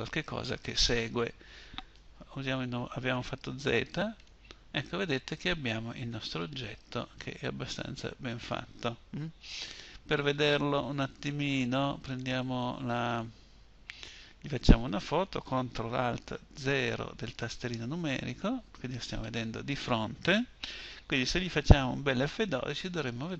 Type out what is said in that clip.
qualche cosa che segue. Abbiamo fatto Z, ecco, vedete che abbiamo il nostro oggetto che è abbastanza ben fatto. Per vederlo un attimino gli facciamo una foto, CTRL ALT 0 del tasterino numerico, quindi lo stiamo vedendo di fronte. Quindi se gli facciamo un bel F12 dovremmo vedere